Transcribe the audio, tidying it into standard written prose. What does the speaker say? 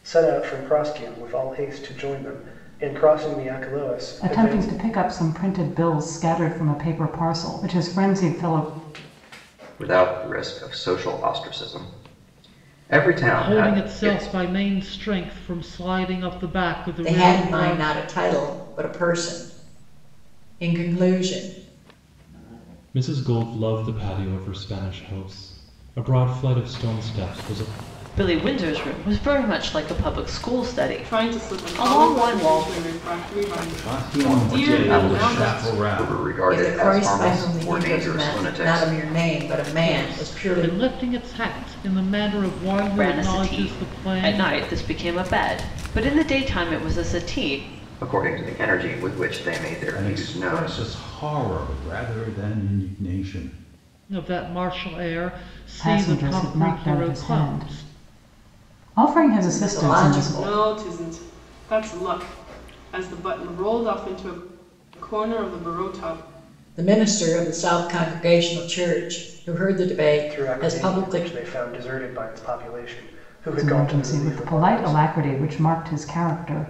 set out from Proscium with all haste to join them, and crossing the Achelous, attempting to pick up some printed bills scattered from a paper parcel, which his frenzied fellow... without the risk of social ostracism. Every town holding itself by main strength from sliding up the back of the... They had in mind not a title, but a person. In conclusion... Mrs. Gould loved the patio of her Spanish house. A broad flight of stone steps was a... Billy Windsor's room was very much like a public school study. Trying to slip along one wall. Were regarded as harmless or dangerous lunatics. Not a mere name, but a man was purely... And lifting its hat in the manner of one who acknowledges the plan. At night, this became a bed, but in the daytime it was a settee. According to the energy with which they made their views known. Expresses horror rather than indignation. Of that martial air, see the concrete hero comes. Offering his assistance in this... No, 'tisn't. That's luck. As the button rolled off into a corner of the bureau top. The minister of the South Congregational Church, who heard the debate, has publicly... which they found deserted by its population, who had gone to the with the polite alacrity which marked his character.